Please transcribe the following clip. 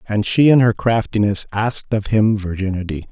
and she in her craftiness asked of him virginity.